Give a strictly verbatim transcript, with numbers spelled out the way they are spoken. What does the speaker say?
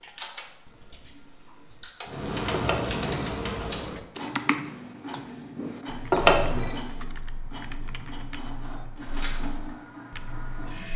(no speech)